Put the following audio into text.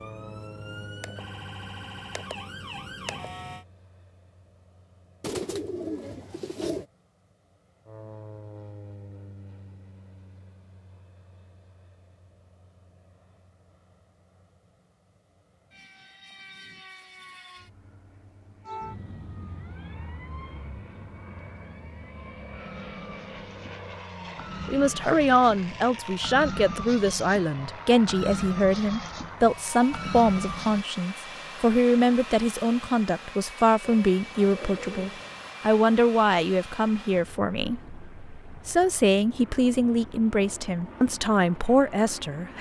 We must hurry on, else we shan't get through this island. Genji, as he heard him, felt some qualms of conscience, for he remembered that his own conduct was far from being irreproachable. I wonder why you have come here for me. So saying, he pleasingly embraced him. Once time, poor Esther